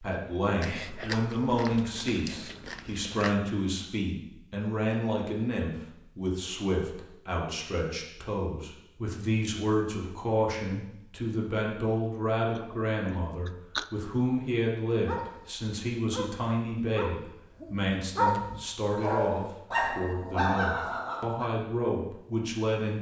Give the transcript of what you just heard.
At length, when the moaning ceased, he sprang to his feet and ran like a nymph with swift outstretched toes. With these words of caution to the bent old rabbit grandmother with whom he had lived since he was a tiny babe, Manston started off for the north. The rawhide rope which led into